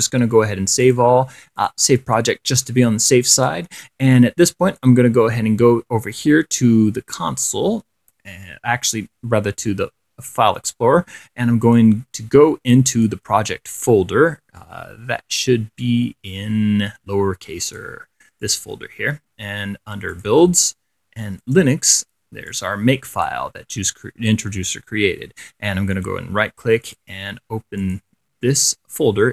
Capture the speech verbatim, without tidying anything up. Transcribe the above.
just going to go ahead and save all, uh, save project just to be on the safe side. And at this point, I'm going to go ahead and go over here to the console, and actually rather to the File Explorer, and I'm going to go into the project folder. Uh, that should be in lowercase or this folder here, and under builds and Linux, there's our make file that Juice Introducer created. And I'm going to go and right click and open this folder